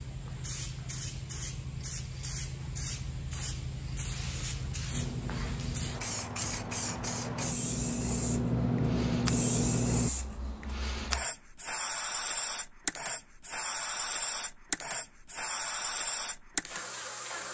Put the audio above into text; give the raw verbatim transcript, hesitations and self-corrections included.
(no speech)